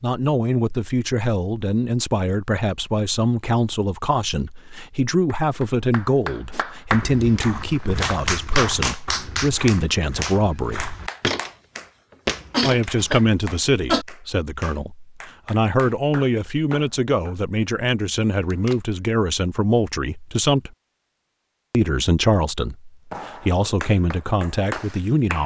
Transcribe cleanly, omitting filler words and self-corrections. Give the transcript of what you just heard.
Not knowing what the future held, and inspired perhaps by some counsel of caution, he drew half of it in gold, intending to keep it about his person, risking the chance of robbery. "I have just come into the city," said the colonel, "and I heard only a few minutes ago that Major Anderson had removed his garrison from Moultrie to some leaders in Charleston. He also came into contact with the Union